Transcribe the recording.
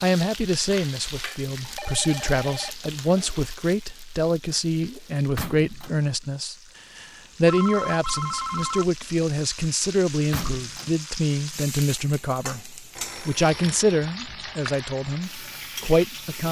I am happy to say Miss Wickfield pursued Traddles, at once with great delicacy and with great earnestness, that in your absence Mr. Wickfield has considerably improved, to me than to Mr. Micawber, which I consider, as I told him, quite a